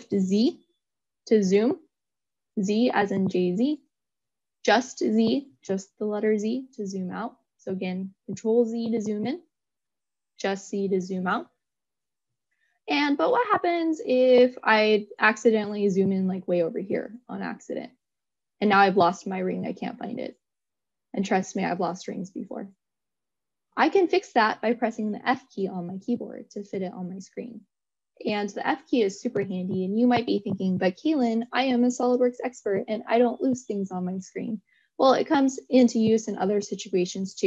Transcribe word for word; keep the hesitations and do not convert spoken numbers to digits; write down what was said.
Z to zoom, Z as in Jay-Z, just Z, just the letter Z to zoom out. So again, Control Z to zoom in, just Z to zoom out. And, but what happens if I accidentally zoom in like way over here on accident? And now I've lost my ring, I can't find it. And trust me, I've lost rings before. I can fix that by pressing the F key on my keyboard to fit it on my screen. And the F key is super handy, and you might be thinking, but Kaylin, I am a SOLIDWORKS expert and I don't lose things on my screen. Well, it comes into use in other situations too.